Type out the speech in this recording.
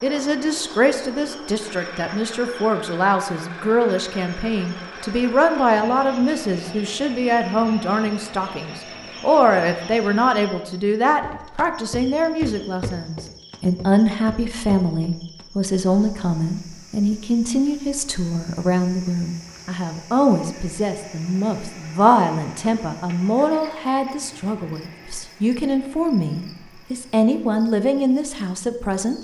It is a disgrace to this district that Mr. Forbes allows his girlish campaign to be run by a lot of misses who should be at home darning stockings, or, if they were not able to do that, practicing their music lessons. An unhappy family was his only comment, and he continued his tour around the room. I have always possessed the most violent temper a mortal had to struggle with. You can inform me, is anyone living in this house at present?